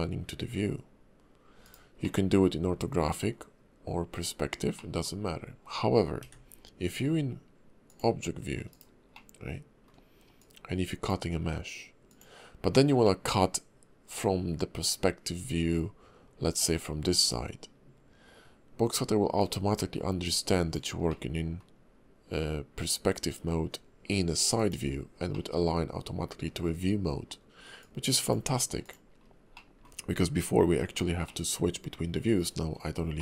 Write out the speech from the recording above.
running to the view. You can do it in orthographic or perspective, it doesn't matter. However, if you're in object view, right, and if you're cutting a mesh, but then you want to cut from the perspective view, let's say from this side, Boxcutter will automatically understand that you're working in perspective mode in a side view and would align automatically to a view mode, which is fantastic, because before we actually have to switch between the views. Now I don't really